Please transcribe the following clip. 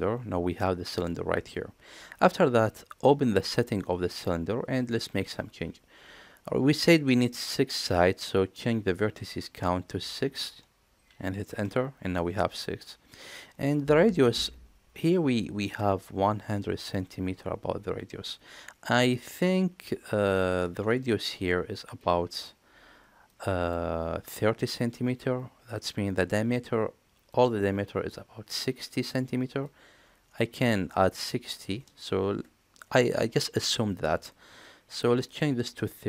Now we have the cylinder right here. After that, open the setting of the cylinder and let's make some change. We said we need 6 sides, so change the vertices count to 6 and hit enter, and now we have 6. And the radius here we have 100 centimeter about the radius. I think the radius here is about 30 centimeter. That's mean the diameter, all the diameter is about 60 centimeter. I can add 60, so I just assumed that. So let's change this to 30.